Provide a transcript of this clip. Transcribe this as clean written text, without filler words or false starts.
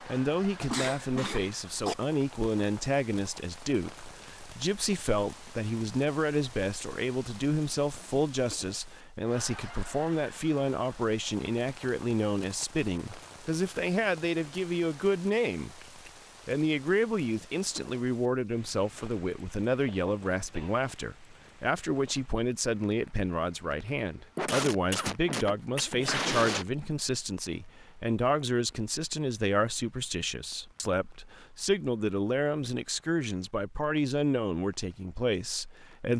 And though he could laugh in the face of so unequal an antagonist as Duke, Gypsy felt that he was never at his best or able to do himself full justice unless he could perform that feline operation inaccurately known as spitting. Because if they had, they'd have given you a good name. And the agreeable youth instantly rewarded himself for the wit with another yell of rasping laughter, after which he pointed suddenly at Penrod's right hand. Otherwise, the big dog must face a charge of inconsistency, and dogs are as consistent as they are superstitious. Slept, signaled that alarums and excursions by parties unknown were taking place, and